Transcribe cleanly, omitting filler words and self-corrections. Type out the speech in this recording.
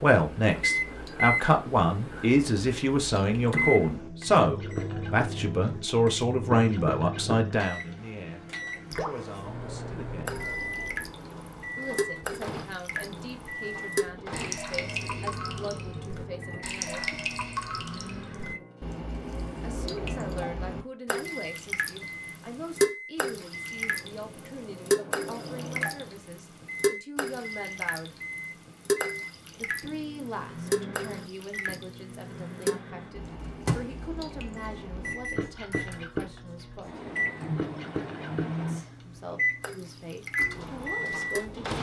Well, next, our cut 1 is as if you were sowing your corn. So, Bathsheba saw a sort of rainbow upside down in the air. His arm was still again. Listen, said the Hound, and deep hatred mounted to his face, as blood would to the face of a man. As soon as I learned I could in any way assist you, I most eagerly seized the opportunity of offering my services. The 2 young men bowed. The 3 last returned you with negligence evidently unaffected, for he could not imagine with what intention the question was put. Himself to his fate, he was going to